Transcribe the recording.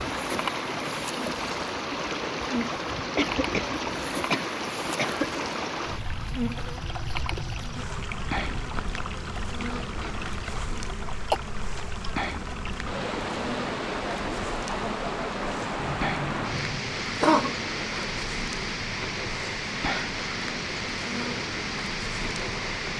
(no speech)